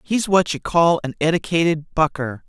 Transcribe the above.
He's what you call an educated bucker.